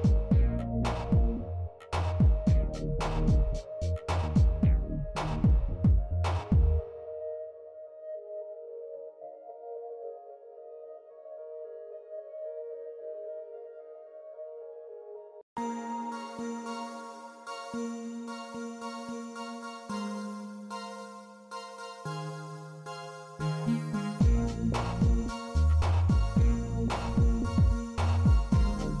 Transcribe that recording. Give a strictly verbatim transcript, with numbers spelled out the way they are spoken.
(no speech)